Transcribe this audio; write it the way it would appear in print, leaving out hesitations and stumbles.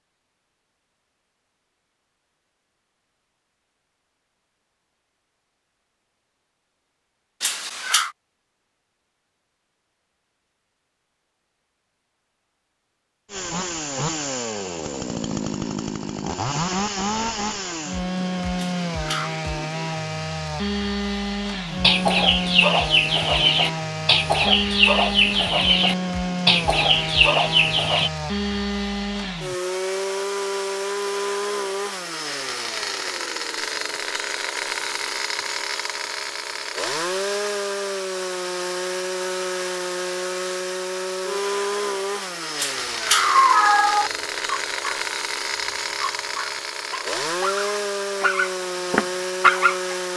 (no speech)